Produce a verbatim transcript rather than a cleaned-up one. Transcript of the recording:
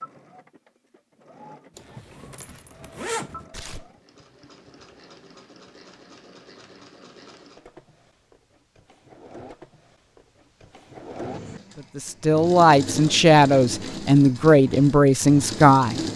The still lights and shadows and the great embracing sky.